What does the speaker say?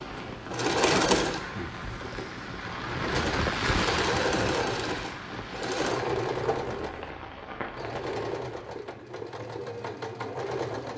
(no speech)